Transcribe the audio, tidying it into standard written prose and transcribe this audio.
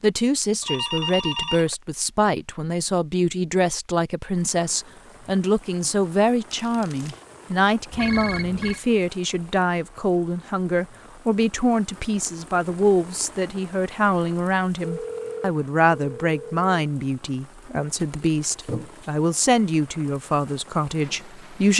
The two sisters were ready to burst with spite when they saw Beauty dressed like a princess and looking so very charming. Night came on, and he feared he should die of cold and hunger, or be torn to pieces by the wolves that he heard howling around him. "I would rather break mine, Beauty," answered the beast. "I will send you to your father's cottage. You